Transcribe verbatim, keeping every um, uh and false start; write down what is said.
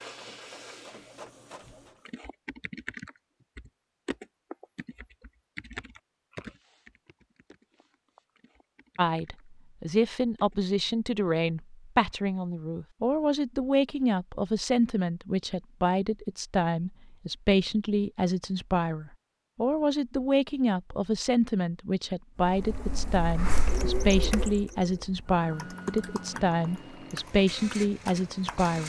Cried, as if in opposition to the rain pattering on the roof. Or was it the waking up of a sentiment which had bided its time as patiently as its inspirer? Or was it the waking up of a sentiment which had bided its time as patiently as its inspirer? Bided its time as patiently as its inspirer.